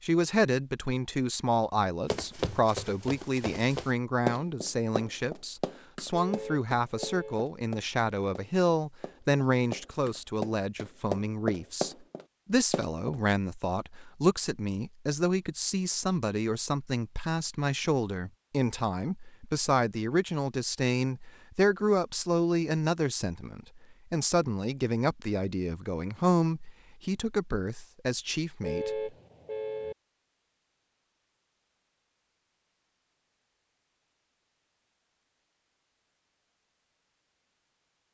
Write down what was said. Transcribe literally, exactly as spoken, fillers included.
She was headed between two small islets, crossed obliquely the anchoring ground of sailing ships, swung through half a circle in the shadow of a hill, then ranged close to a ledge of foaming reefs. This fellow, ran the thought, looks at me as though he could see somebody or something past my shoulder. In time, beside the original disdain, there grew up slowly another sentiment, and suddenly giving up the idea of going home, he took a berth as chief mate